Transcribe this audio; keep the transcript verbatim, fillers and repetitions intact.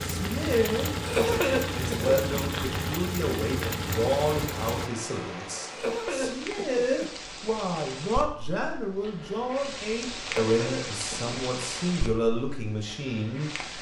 His well-known peculiar way of drawing out his salutes. Yeah. Why, not General John A. Carrying a somewhat singular-looking machine